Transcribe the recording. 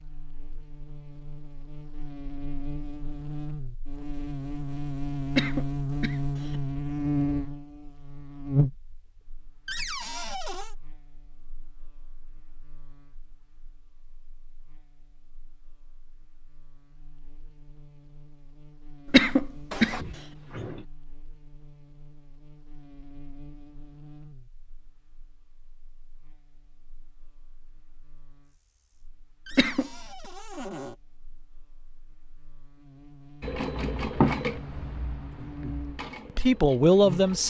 People will of themselves